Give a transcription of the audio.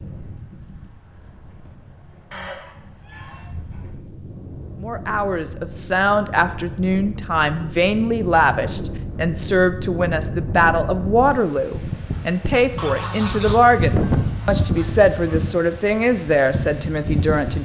More hours of sound afternoon time vainly lavished than served to win us the Battle of Waterloo, and pay for it into the bargain. Much to be said for this sort of thing, is there? Said Timothy Durrant to